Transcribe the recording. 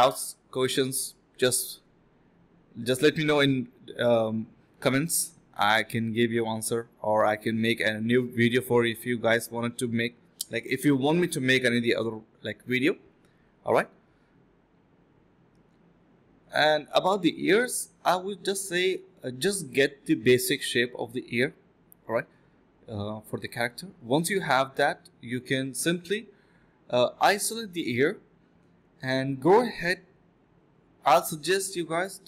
have questions, just let me know in comments. I can give you answer, or I can make a new video for if you guys wanted to make, like if you want me to make any other like video. All right. And about the ears, I would just say just get the basic shape of the ear. All right. For the character, once you have that, you can simply isolate the ear and go ahead. I'll suggest you guys